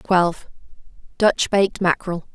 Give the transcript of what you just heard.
12. Dutch baked mackerel.